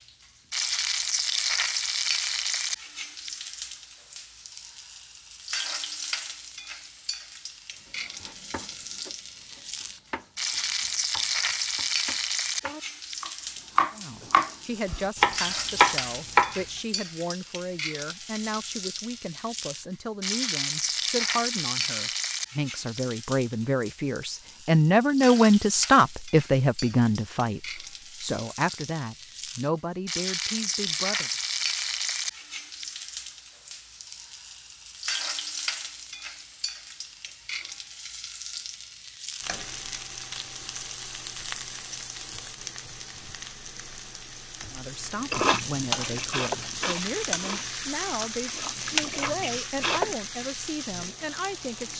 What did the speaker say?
She had just passed the shell, which she had worn for a year, and now she was weak and helpless until the new one should harden on her. Minks are very brave and very fierce, and never know when to stop if they have begun to fight. So after that, nobody dared tease Big Brother. Stop whenever they could. Go near them, and now they've moved away, and I won't ever see them, and I think it's